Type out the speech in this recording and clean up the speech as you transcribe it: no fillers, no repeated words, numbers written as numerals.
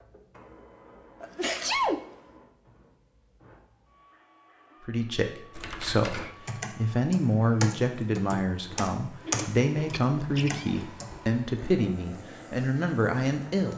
Pretty chick. So, if any more rejected admirers come, they may come through the key, and to pity me, and remember I am ill.